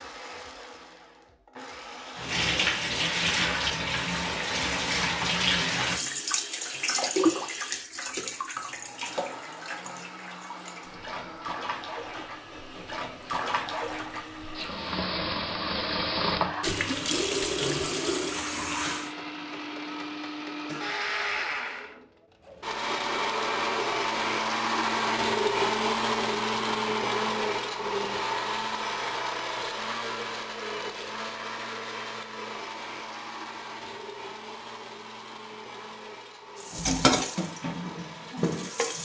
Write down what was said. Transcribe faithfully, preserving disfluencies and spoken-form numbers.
(no speech)